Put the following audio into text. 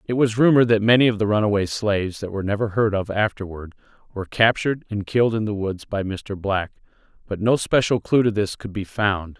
It was rumored that many of the runaway slaves that were never heard of afterward were captured and killed in the woods by Mr. Black, but no special clue to this could be found.